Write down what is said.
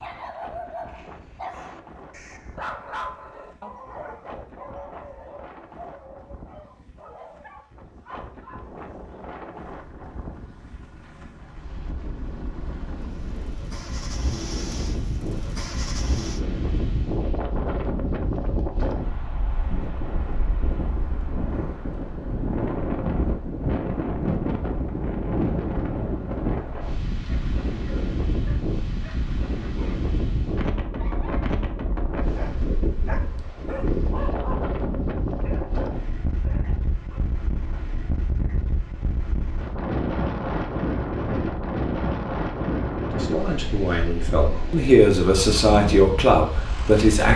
Members of a society or club that is